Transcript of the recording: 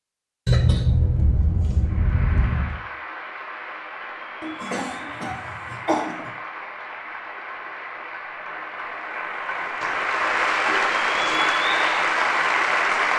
(no speech)